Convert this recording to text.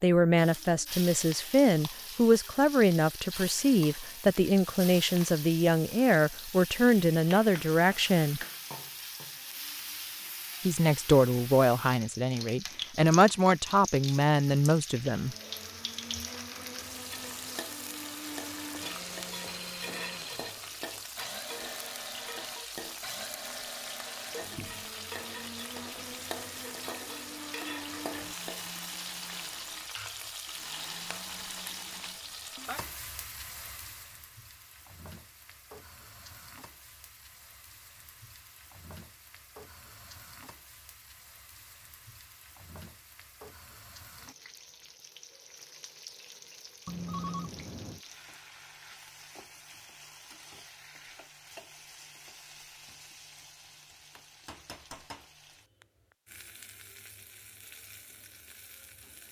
They were manifest to Mrs. Finn, who was clever enough to perceive that the inclinations of the young heir were turned in another direction. He's next door to a royal highness at any rate, and a much more topping man than most of them.